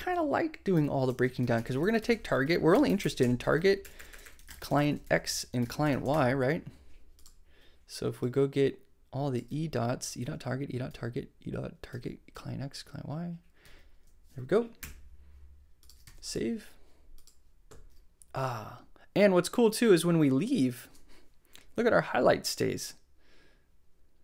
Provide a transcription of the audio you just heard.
kind of like doing all the breaking down because we're going to take target. We're only interested in target, client X and client Y, right? So if we go get all the E dots, E dot target, E dot target, E dot target, client X, client Y. There we go. Save. And what's cool too is when we leave, look at our highlight stays.